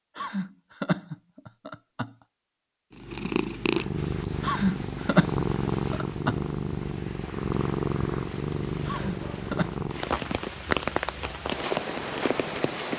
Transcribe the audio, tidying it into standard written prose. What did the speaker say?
(no speech)